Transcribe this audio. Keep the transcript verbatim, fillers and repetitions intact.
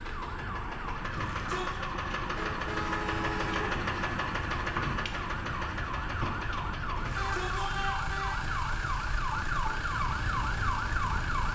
(no speech)